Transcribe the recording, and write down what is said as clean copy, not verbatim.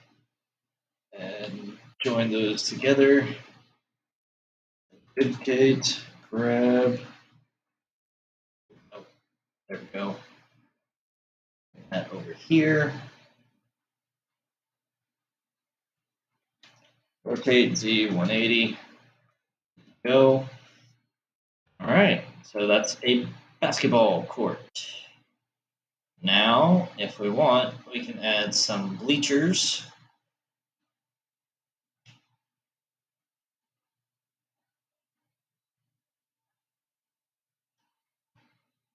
and join those together. Authenticate, grab. Oh, there we go. Bring that over here. Rotate Z 180. Go. All right, so that's a basketball court. Now, if we want, we can add some bleachers.